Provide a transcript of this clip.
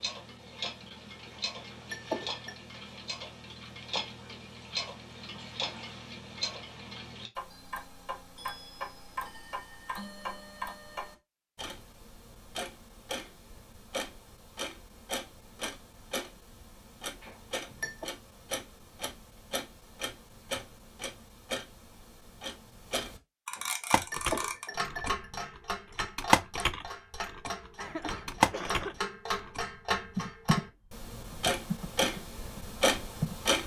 (no speech)